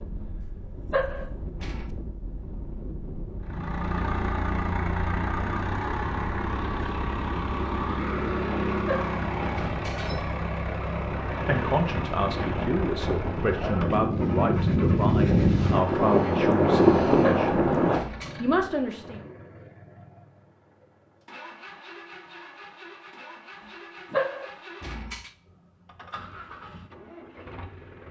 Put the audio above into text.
And conscience asks a curious sort of question about the right to define how far we should receive information. You must understand.